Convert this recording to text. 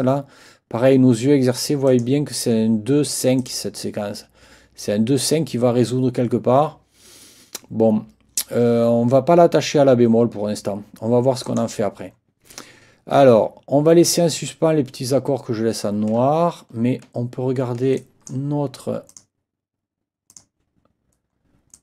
Là, pareil, nos yeux exercés, vous voyez bien que c'est un 2-5 cette séquence. C'est un 2-5 qui va résoudre quelque part. Bon, on va pas l'attacher à la bémol pour l'instant. On va voir ce qu'on en fait après. Alors, on va laisser en suspens les petits accords que je laisse en noir. Mais on peut regarder notre